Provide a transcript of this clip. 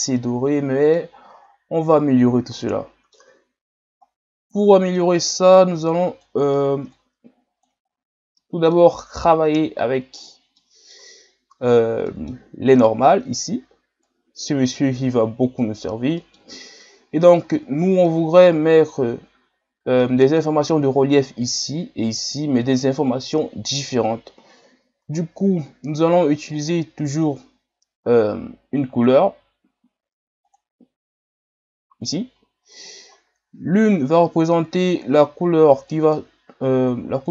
c'est doré, mais on va améliorer tout cela. Pour améliorer ça, nous allons tout d'abord travailler avec les normales ici. Ce monsieur qui va beaucoup nous servir. Et donc, nous, on voudrait mettre des informations de relief ici et ici, mais des informations différentes. Du coup, nous allons utiliser toujours une couleur ici. L'une va représenter la couleur qui va